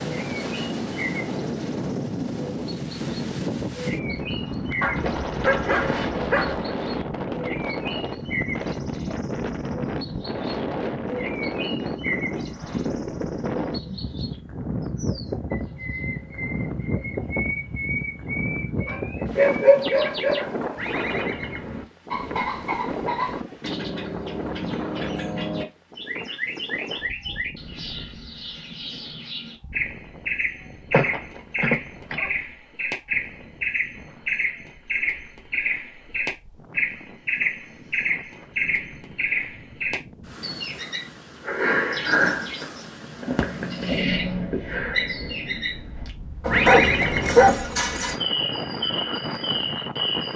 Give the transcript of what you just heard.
(no speech)